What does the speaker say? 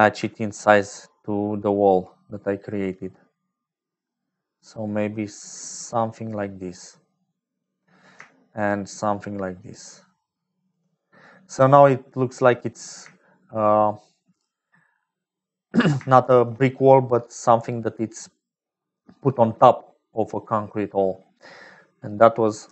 match it in size to the wall that I created. So maybe something like this and something like this. So now it looks like it's not a brick wall, but something that it's put on top of a concrete wall. And that was